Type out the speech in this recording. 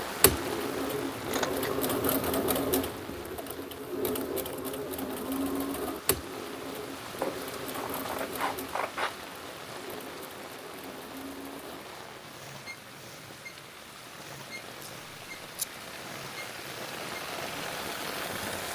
(no speech)